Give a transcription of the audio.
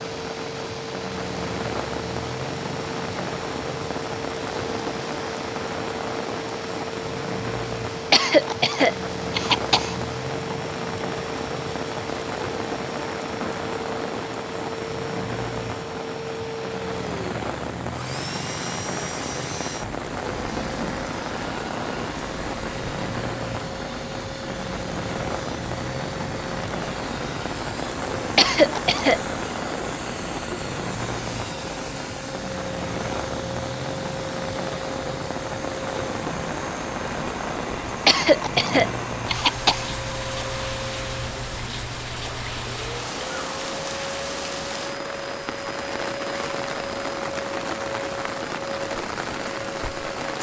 (no speech)